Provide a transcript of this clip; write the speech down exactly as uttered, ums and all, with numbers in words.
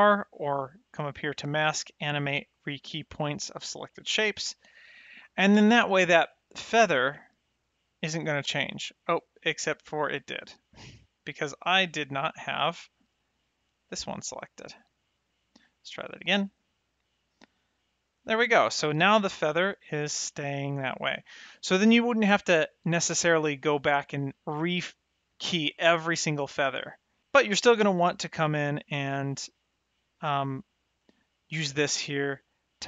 or come up here to mask, animate, rekey points of selected shapes. And then that way that feather isn't going to change. Oh, except for it did, because I did not have this one selected. Let's try that again. There we go. So now the feather is staying that way. So then you wouldn't have to necessarily go back and rekey every single feather, but you're still going to want to come in and um, use this here